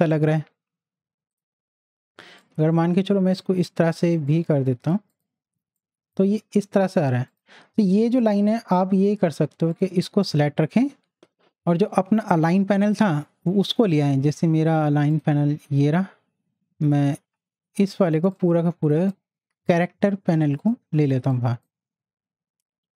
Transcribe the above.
सा लग रहा है। अगर मान के चलो मैं इसको इस तरह से भी कर देता हूँ तो ये इस तरह से आ रहा है। तो ये जो लाइन है आप ये कर सकते हो कि इसको सिलेक्ट रखें और जो अपना अलाइन पैनल था उसको ले आएँ। जैसे मेरा अलाइन पैनल ये रहा, मैं इस वाले को पूरा का पूरा कैरेक्टर पैनल को ले लेता हूँ बाहर।